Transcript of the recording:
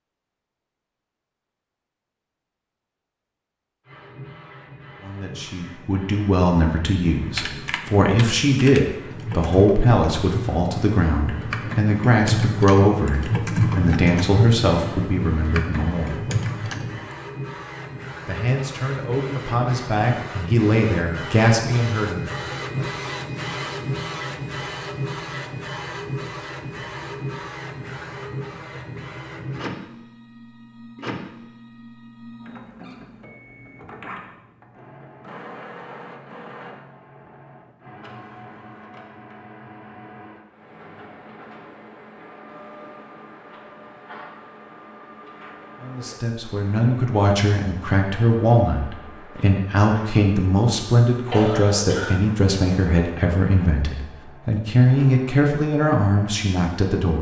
One that she would do well never to use, for if she did, the whole palace would fall to the ground, and the grass would grow over it, and the damsel herself would be remembered no more. The hands turned Odin upon his back, and he lay there, gasping and hurting. On the steps where none could watch her and cracked her walnut, and out came the most splendid court dress that any dressmaker had ever invented, and carrying it carefully in her arms she knocked at the door.